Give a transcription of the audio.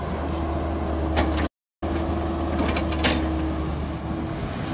(no speech)